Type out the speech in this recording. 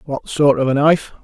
What sort of a knife?